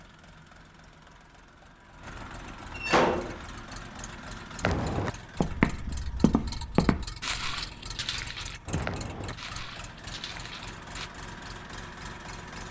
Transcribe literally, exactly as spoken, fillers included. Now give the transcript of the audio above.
(no speech)